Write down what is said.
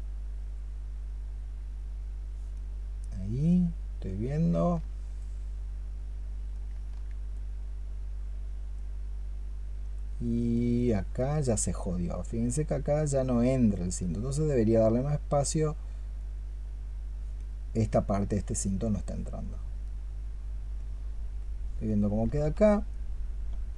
Ahí, estoy viendo. Y acá ya se jodió. Fíjense que acá ya no entra el cinto. Entonces debería darle más espacio. Esta parte de este cinto no está entrando. Estoy viendo cómo queda acá.